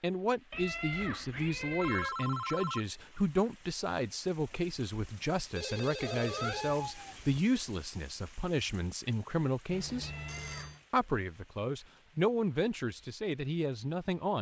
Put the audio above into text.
And what is the use of these lawyers and judges who don't decide civil cases with justice and recognize themselves the uselessness of punishments in criminal cases? Operative the close, no one ventures to say that he has nothing on